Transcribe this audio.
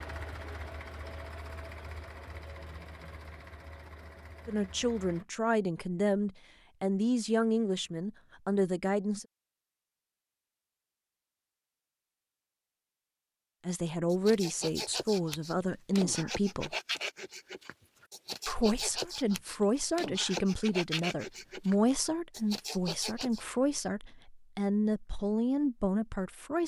Children tried and condemned, and these young Englishmen, under the guidance as they had already saved scores of other innocent people. Croissart and Froissart, as she completed another. Moissart and Foissart and Croissart and Napoleon Bonaparte Froissart.